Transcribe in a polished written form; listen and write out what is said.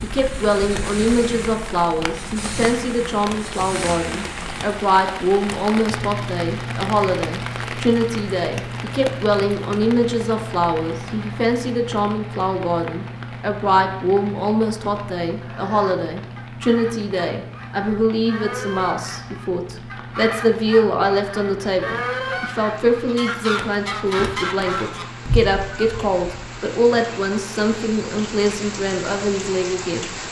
He kept dwelling on images of flowers. He fancied a charming flower garden, a bright, warm, almost hot day, a holiday, Trinity Day. He kept dwelling on images of flowers. He fancied a charming flower garden, a bright, warm, almost hot day, a holiday, Trinity Day. I believe it's a mouse, he thought. That's the veal I left on the table. He felt fearfully disinclined to pull off the blanket, get up, get cold, but all at once something unpleasant ran over his leg again.